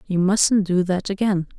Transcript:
You mustn't do that again.